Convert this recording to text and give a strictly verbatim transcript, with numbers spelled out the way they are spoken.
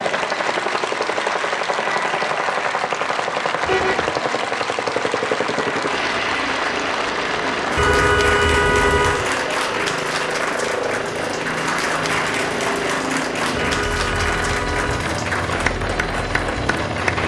(no speech)